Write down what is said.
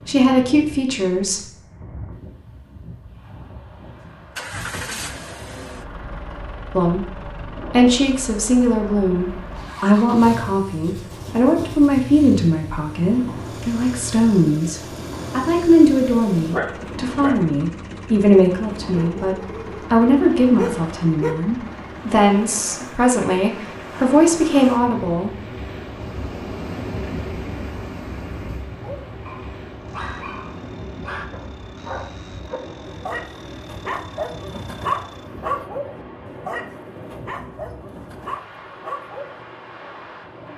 She had acute features. And cheeks of singular bloom. I want my coffee. I don't want to put my feet into my pocket. They're like stones. I'd like them to adore me, to flatter me, even to make love to me, but I would never give myself to anyone. Thence, presently, her voice became audible.